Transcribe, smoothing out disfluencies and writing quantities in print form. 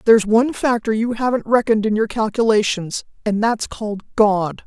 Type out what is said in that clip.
There's one factor you haven't reckoned in your calculations, and that's called God.